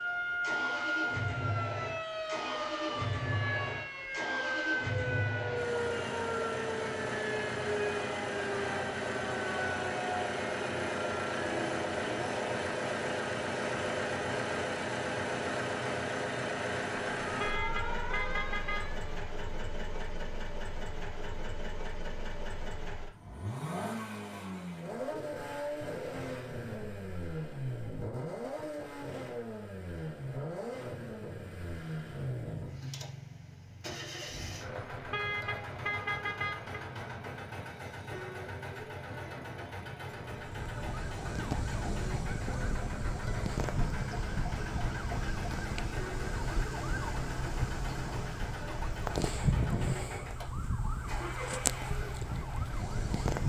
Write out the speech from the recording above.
(no speech)